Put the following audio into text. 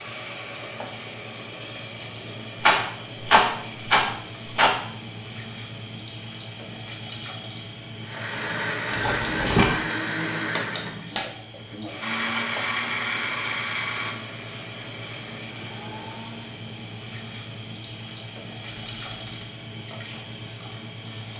(no speech)